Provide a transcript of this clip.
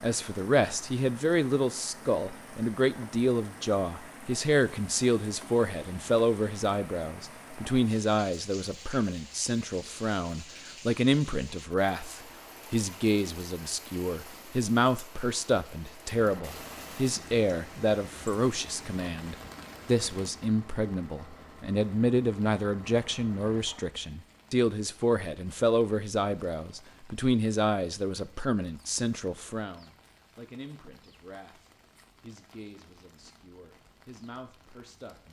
As for the rest, he had very little skull and a great deal of jaw. His hair concealed his forehead and fell over his eyebrows. Between his eyes there was a permanent central frown, like an imprint of wrath. His gaze was obscure, his mouth pursed up and terrible, his air that of ferocious command. This was impregnable, and admitted of neither objection nor restriction. Sealed his forehead and fell over his eyebrows. Between his eyes there was a permanent central frown, like an imprint of wrath. His gaze was obscure, his mouth pursed up